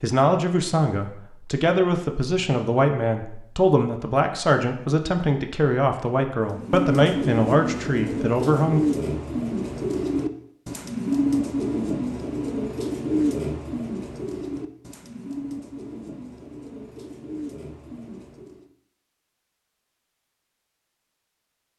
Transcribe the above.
His knowledge of Usanga, together with the position of the white man, told him that the black sergeant was attempting to carry off the white girl. He put the knife in a large tree that overhung.